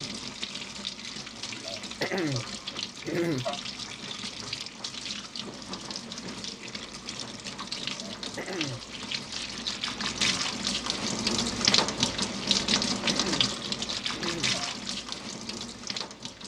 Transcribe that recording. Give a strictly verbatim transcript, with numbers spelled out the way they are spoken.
(no speech)